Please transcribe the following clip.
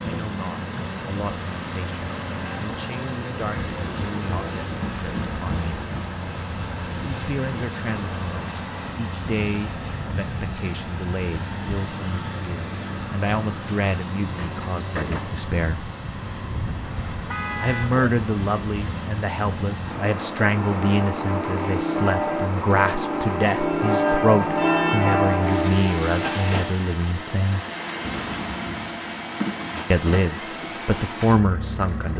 I know not, a lost sensation, and chains in the darkness with moving objects in the crisp flash. These feelings are transient. Each day of expectation delayed fills me with fear, and I almost dread a mutiny caused by this despair. I have murdered the lovely and the helpless. I have strangled the innocent as they slept, and grasped to death his throat who never injured me or any other living thing. He had lived, but the former sunk under